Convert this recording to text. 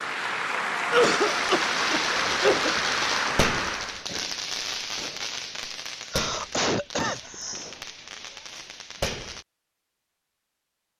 (no speech)